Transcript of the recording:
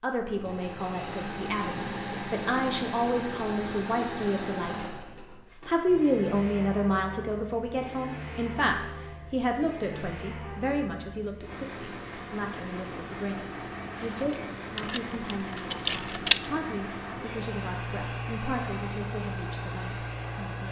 Other people may call it Fifth Avenue, but I shall always call it the White Way of Delight. Have we really only another mile to go before we get home?" In fact, he had looked at 20 very much as he looked at 60, lacking a little of the grace. With this, Matthew's companion stopped talking, partly because she was out of breath, and partly because they had reached the limit.